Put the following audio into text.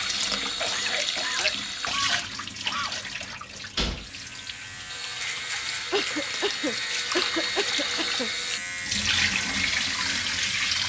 (no speech)